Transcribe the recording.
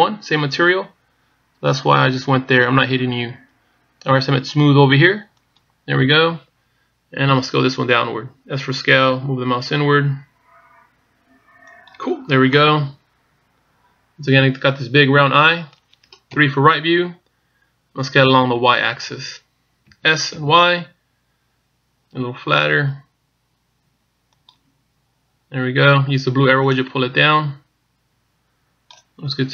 same material. That's why I just went there. I'm not hitting you. Alright, so I'm at smooth over here. There we go. And I'm going to scale this one downward. As for scale, move the mouse inward. Cool. There we go. Once again, I got this big round eye. 3 for right view. I'm going to scale along the Y axis. S and Y. A little flatter. There we go. Use the blue arrow widget, pull it down. Let's get